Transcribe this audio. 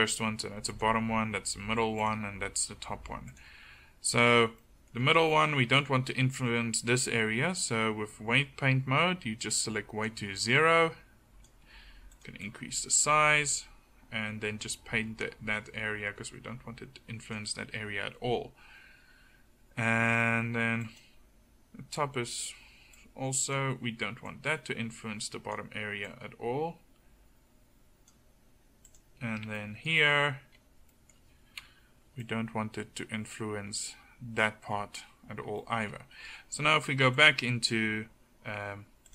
first one, so that's the bottom one, that's the middle one, and that's the top one. So the middle one, we don't want to influence this area, so with weight paint mode, you just select weight to 0. You can increase the size, and then just paint that area, because we don't want it to influence that area at all. And then the top is also, we don't want that to influence the bottom area at all. And then here, we don't want it to influence that part at all either. So now if we go back into